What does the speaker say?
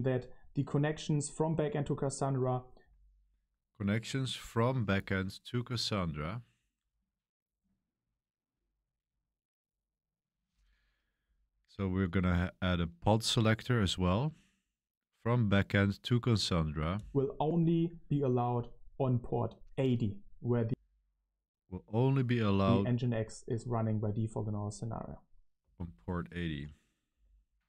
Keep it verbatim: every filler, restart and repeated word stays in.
that the connections from backend to Cassandra. Connections from backend to Cassandra. So we're gonna add a pod selector as well. From backend to Cassandra. Will only be allowed on port eighty, where the will only be allowed. The Nginx is running by default in our scenario. On port eighty.